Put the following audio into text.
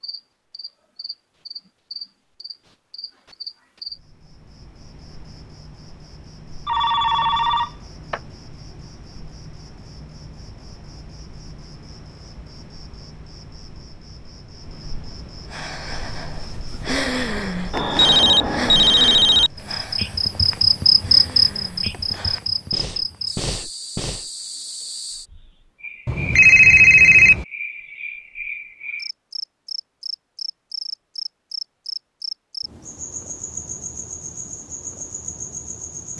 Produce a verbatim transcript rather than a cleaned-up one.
(no speech)